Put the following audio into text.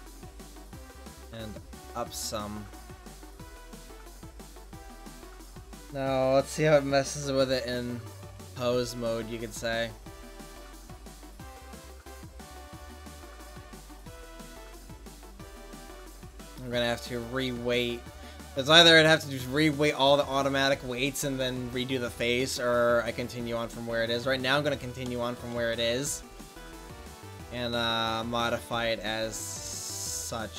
and up some. Now let's see how it messes with it in pose mode, you could say. I'm gonna have to re-weight. It's either I'd have to just re-weight all the automatic weights and then redo the face, or I continue on from where it is. Right now I'm gonna continue on from where it is and modify it as such.